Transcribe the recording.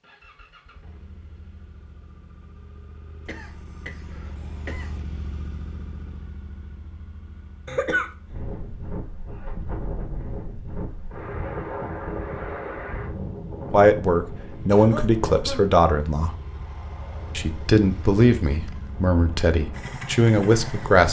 Quiet work. No one could eclipse her daughter-in-law. She didn't believe me, murmured Teddy, chewing a wisp of grass